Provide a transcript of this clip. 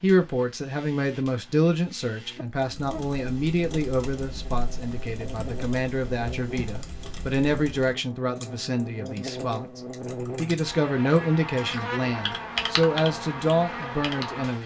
He reports that having made the most diligent search and passed not only immediately over the spots indicated by the commander of the Atrevida, but in every direction throughout the vicinity of these spots, he could discover no indication of land, so as to daunt Bernard's enemies